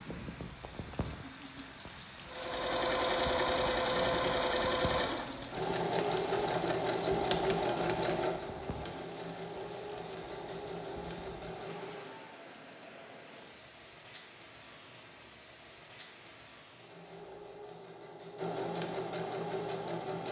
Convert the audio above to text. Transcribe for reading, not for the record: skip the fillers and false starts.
(no speech)